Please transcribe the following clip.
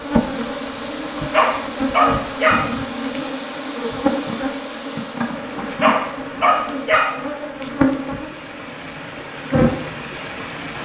(no speech)